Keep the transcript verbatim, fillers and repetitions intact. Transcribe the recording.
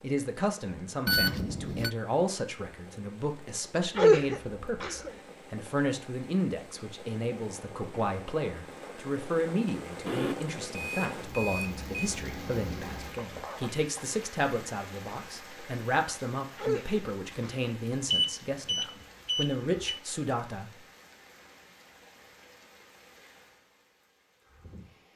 It is the custom in some families to enter all such records in a book especially made for the purpose, and furnished with an index which enables the Kokwai player to refer immediately to any interesting fact belonging to the history of any past game. He takes the six tablets out of the box and wraps them up in the paper which contained the incense guessed about. When the rich Sudata